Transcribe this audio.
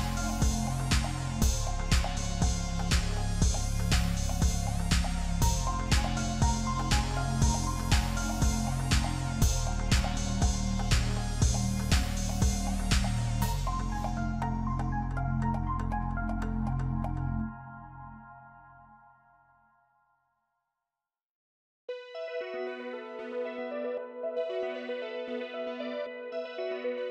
(no speech)